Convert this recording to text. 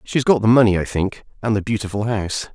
She's got the money, I think, and the beautiful house.